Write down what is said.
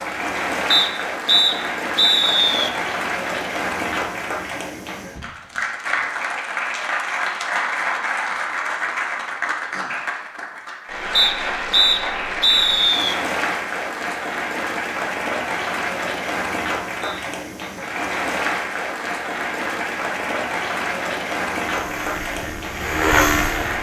(no speech)